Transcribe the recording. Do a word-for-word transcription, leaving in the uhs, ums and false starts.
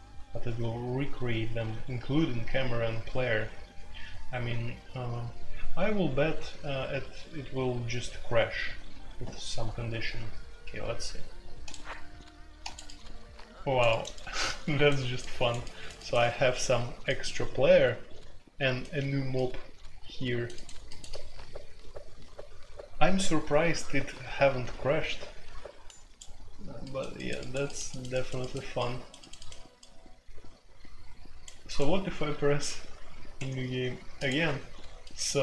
but it will recreate them, including camera and player. I mean, uh, I will bet uh, it, it will just crash with some condition. Okay, let's see. Wow, that's just fun. So I have some extra player and a new mob here. I'm surprised it haven't crashed. But yeah, that's definitely fun. So what if I press new game again? So